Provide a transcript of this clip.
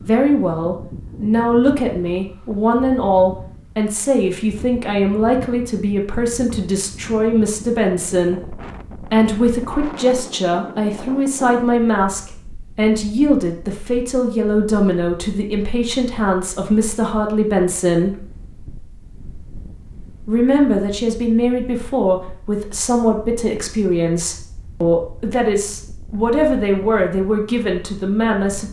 Very well. Now look at me, one and all, and say if you think I am likely to be a person to destroy Mr. Benson." And with a quick gesture, I threw aside my mask and yielded the fatal yellow domino to the impatient hands of Mr. Hartley Benson. Remember that she has been married before with somewhat bitter experience. Or, that is, whatever they were given to the man, I suppose.